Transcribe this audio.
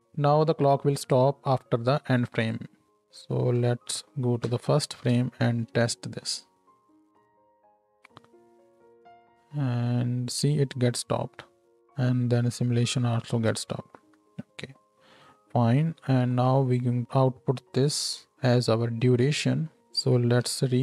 Now the clock will stop after the end frame. So let's go to the first frame and test this. And see, it gets stopped. And then simulation also gets stopped. Okay, fine. And now we can output this as our duration. So let's